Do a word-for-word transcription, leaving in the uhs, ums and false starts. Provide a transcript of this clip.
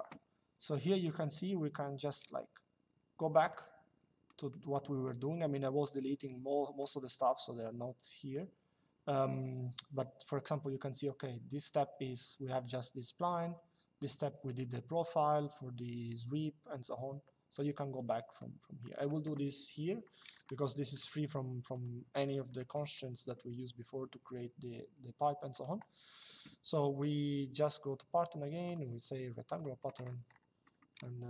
So here you can see we can just like go back to what we were doing. I mean, I was deleting more, most of the stuff, so they are not here. Um, but for example, you can see, okay, this step is, we have just this spline. This step we did the profile for the sweep and so on. So you can go back from, from here. I will do this here because this is free from, from any of the constraints that we used before to create the, the pipe and so on. So we just go to pattern again, and we say rectangular pattern, and uh,